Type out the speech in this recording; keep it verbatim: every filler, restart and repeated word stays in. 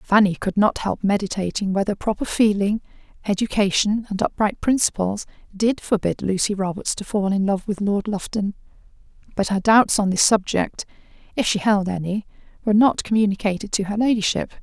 Fanny could not help meditating whether proper feeling, education, and upright principles did forbid Lucy Roberts to fall in love with Lord Lufton. But her doubts on this subject, if she held any, were not communicated to her ladyship,